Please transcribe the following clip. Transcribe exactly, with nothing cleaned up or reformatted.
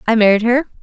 I married her.